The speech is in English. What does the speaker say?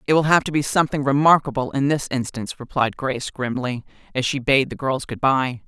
"It will have to be something remarkable in this instance," replied Grace grimly, as she bade the girls goodbye.